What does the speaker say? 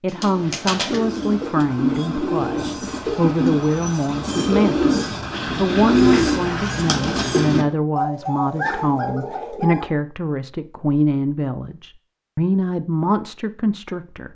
It hung sumptuously framed in plush over the widow Morris's mantel, a one was splendid note in an otherwise modest home in a characteristic Queen Anne village. Green-eyed monster constrictor